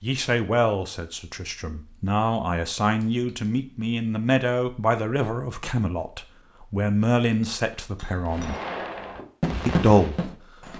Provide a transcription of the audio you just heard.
"Ye say well," said Sir Tristram. "Now I assign you to meet me in the meadow by the river of Camelot, where Merlin set the peron."